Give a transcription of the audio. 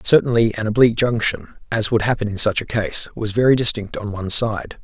Certainly an oblique junction, as would happen in such a case, was very distinct on one side.